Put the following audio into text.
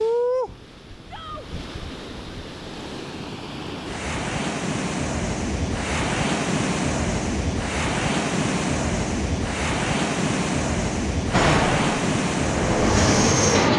(no speech)